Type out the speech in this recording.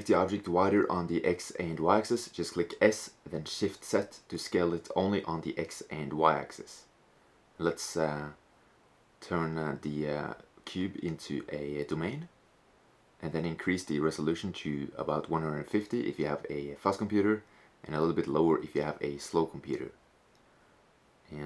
the object wider on the X and Y axis, just click S, then Shift Z to scale it only on the X and Y axis. Let's turn the cube into a domain, and then increase the resolution to about 150 if you have a fast computer, and a little bit lower if you have a slow computer.